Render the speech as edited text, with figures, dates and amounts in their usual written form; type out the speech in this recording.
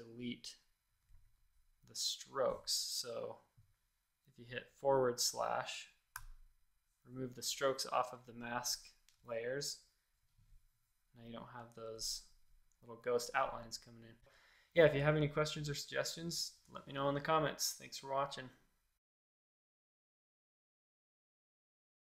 delete the strokes. So if you hit / remove the strokes off of the mask layers, now you don't have those little ghost outlines coming in. Yeah, if you have any questions or suggestions, let me know in the comments. Thanks for watching.